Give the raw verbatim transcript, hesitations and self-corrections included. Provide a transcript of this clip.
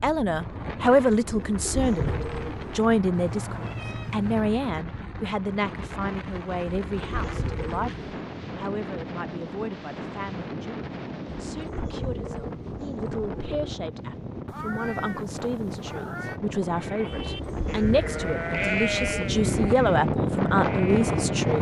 Eleanor, however little concerned in it, joined in their discourse, and Marianne, who had the knack of finding her way in every house to the library, however it might be avoided by the family in general, soon procured herself a little pear-shaped apple from one of Uncle Stephen's trees, which was our favourite, and next to it a delicious, juicy yellow apple from Aunt Louisa's tree.